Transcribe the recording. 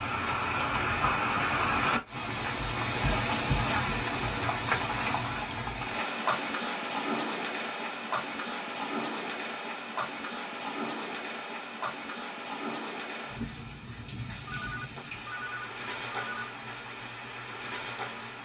(no speech)